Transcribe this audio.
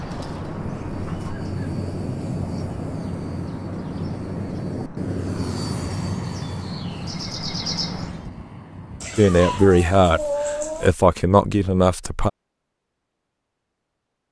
Burn out very hard if I cannot get enough to pay.